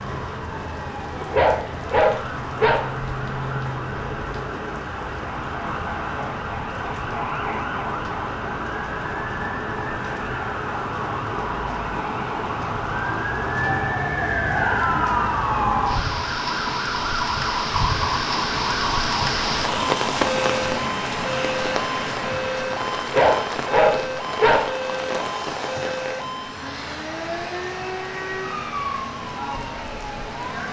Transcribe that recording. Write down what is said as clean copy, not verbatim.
(no speech)